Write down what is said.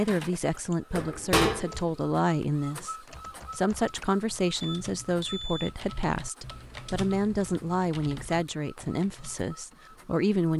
Neither of these excellent public servants had told a lie in this. Some such conversations as those reported had passed, but a man doesn't lie when he exaggerates an emphasis, or even when